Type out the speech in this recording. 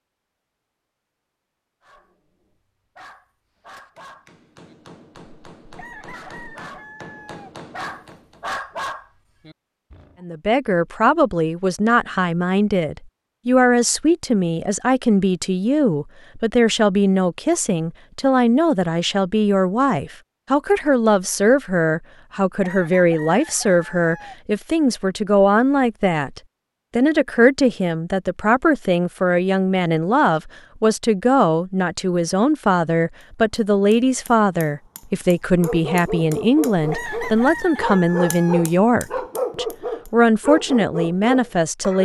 And the beggar probably was not high-minded. "You are as sweet to me as I can be to you, but there shall be no kissing till I know that I shall be your wife." How could her love serve her? How could her very life serve her if things were to go on like that? Then it occurred to him that the proper thing for a young man in love was to go, not to his own father, but to the lady's father. If they couldn't be happy in England, then let them come and live in New York, where unfortunately manifest to